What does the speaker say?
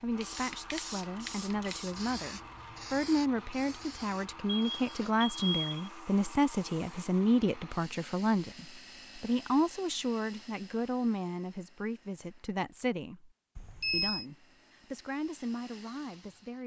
Having dispatched this letter and another to his mother, Ferdinand repaired to the Tower to communicate to Glastonbury the necessity of his immediate departure for London; but he also assured that good old man of his brief visit to that city. Be done. This Grandison might arrive this very